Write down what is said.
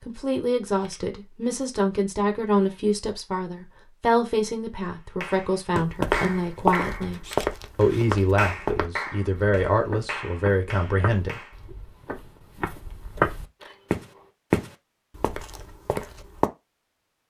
Completely exhausted, Mrs. Duncan staggered on a few steps farther, fell facing the path where Freckles found her, and lay quietly. Oh, easy laugh that was either very artless or very comprehending.